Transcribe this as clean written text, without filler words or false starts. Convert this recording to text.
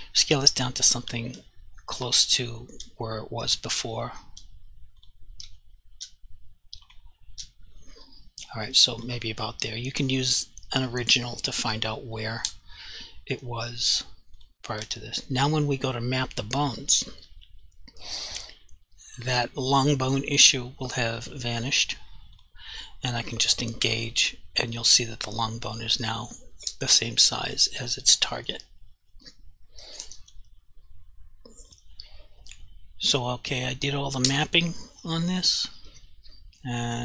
Scale this down to something close to where it was before. Alright, so maybe about there. You can use an original to find out where it was prior to this. Now when we go to map the bones, that long bone issue will have vanished, and I can just engage and you'll see that the long bone is now the same size as its target. So okay, I did all the mapping on this.